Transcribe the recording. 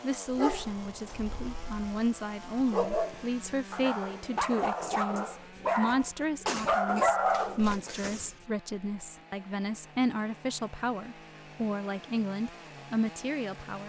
This solution, which is complete on one side only, leads her fatally to two extremes: monstrous opulence, monstrous wretchedness, like Venice, an artificial power, or like England, a material power.